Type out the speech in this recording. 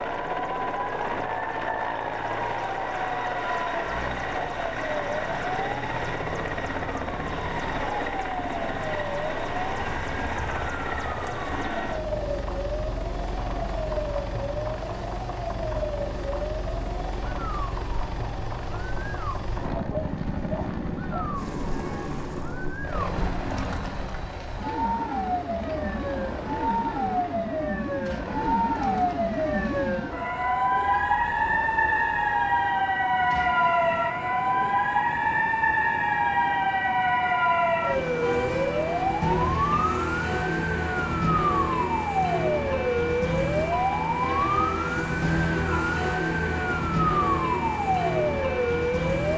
(no speech)